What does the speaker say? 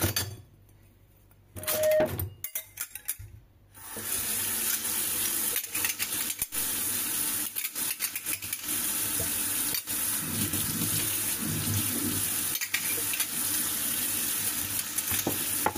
(no speech)